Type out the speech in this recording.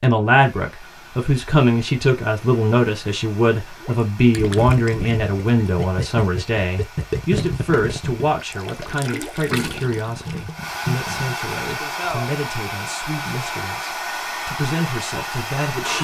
Emma Ladbruk, of whose coming she took as little notice as she would of a bee wandering in at a window on a summer's day, used at first to watch her with a kind of frightened curiosity, in that sanctuary, to meditate on sweet mysteries, to present herself to that which she